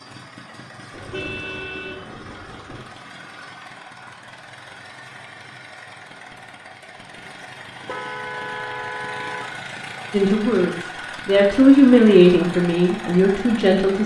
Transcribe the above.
Into words. They are too humiliating for me, and you're too gentle to